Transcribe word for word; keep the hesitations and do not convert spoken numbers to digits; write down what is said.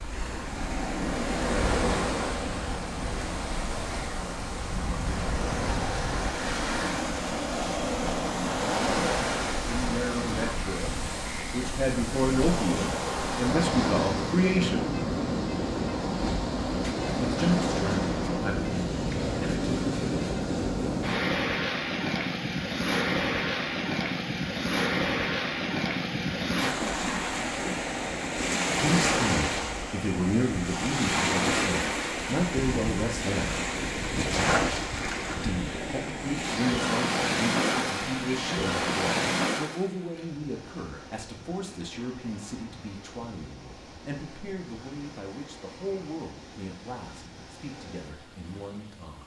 Which had before Nokia and must be called Creation. It's John's turn. I'm if it were merely the beauty of the sun, not very well less than. The complete will overwhelmingly occur as to force this European city to be trilingual and prepare the way by which the whole world may at last speak together in one tongue.